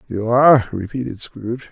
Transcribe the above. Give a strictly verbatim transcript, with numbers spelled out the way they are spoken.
"You are?" repeated Scrooge.